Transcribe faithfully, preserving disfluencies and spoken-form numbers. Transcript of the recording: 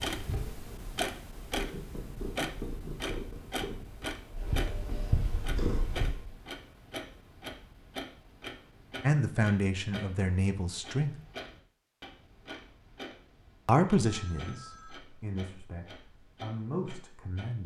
and the foundation of their naval strength. Our position is, in this respect, a most commanding.